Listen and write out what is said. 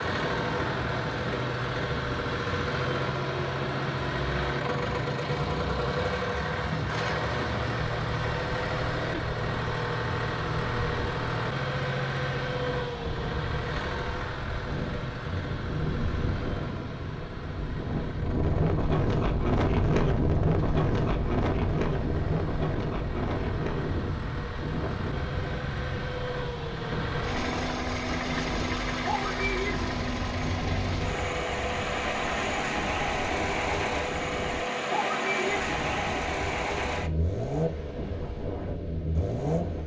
(no speech)